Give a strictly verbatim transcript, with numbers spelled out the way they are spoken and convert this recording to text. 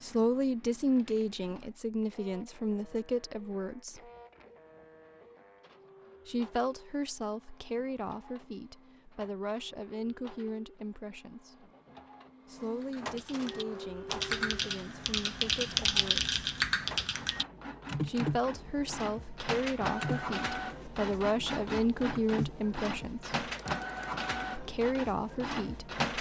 slowly disengaging its significance from the thicket of words. She felt herself carried off her feet by the rush of incoherent impressions, slowly disengaging its significance from the thicket of words. She felt herself carried off her feet by the rush of incoherent impressions, carried off her feet